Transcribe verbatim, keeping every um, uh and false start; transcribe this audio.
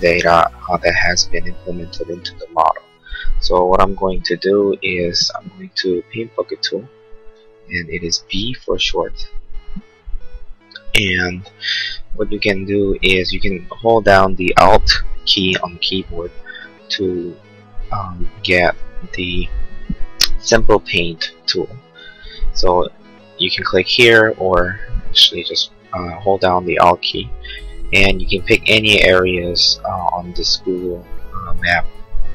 data uh, that has been implemented into the model. So what I'm going to do is I'm going to paint bucket tool, and it is B for short. And what you can do is you can hold down the Alt key on the keyboard to um, get the simple paint tool. So you can click here, or actually just uh, hold down the Alt key, and you can pick any areas uh, on the school uh, map